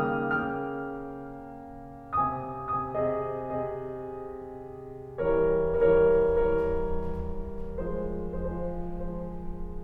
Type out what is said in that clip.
(no speech)